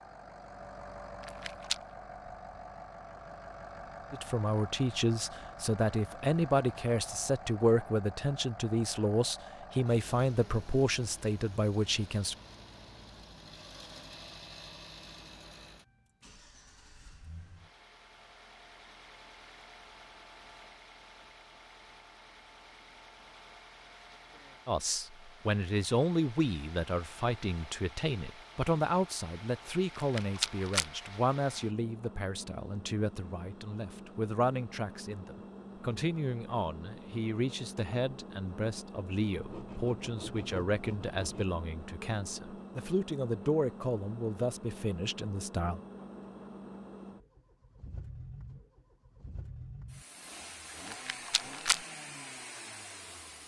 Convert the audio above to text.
From our teachers, so that if anybody cares to set to work with attention to these laws, he may find the proportions stated by which he can. Us, when it is only we that are fighting to attain it. But on the outside, let 3 colonnades be arranged, 1 as you leave the peristyle and 2 at the right and left, with running tracks in them. Continuing on, he reaches the head and breast of Leo, portions which are reckoned as belonging to Cancer. The fluting of the Doric column will thus be finished in the style.